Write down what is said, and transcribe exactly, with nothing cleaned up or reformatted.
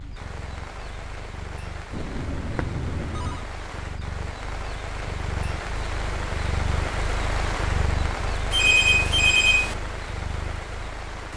(no speech)